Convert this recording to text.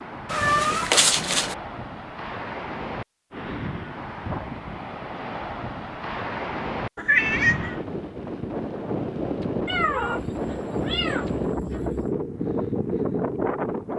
(no speech)